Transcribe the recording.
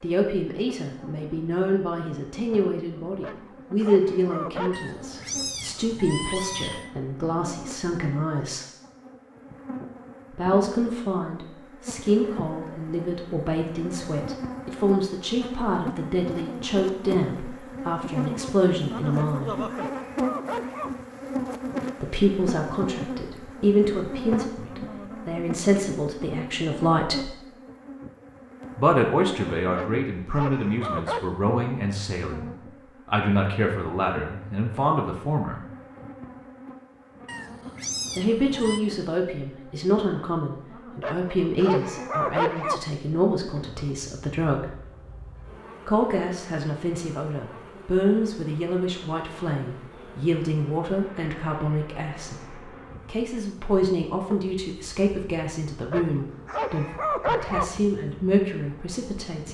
The opium eater may be known by his attenuated body, withered yellow countenance, stooping posture, and glassy sunken eyes. Bowels confined, skin cold and livid or bathed in sweat, it forms the chief part of the deadly choke dam after an explosion in a mine. The pupils are contracted, even to a pin's point. They are insensible to the action of light. But at Oyster Bay are great and permanent amusements for rowing and sailing. I do not care for the latter, and am fond of the former. The habitual use of opium is not uncommon, and opium eaters are able to take enormous quantities of the drug. Coal gas has an offensive odour, burns with a yellowish-white flame, yielding water and carbonic acid. Cases of poisoning often due to escape of gas into the room of potassium and mercury precipitates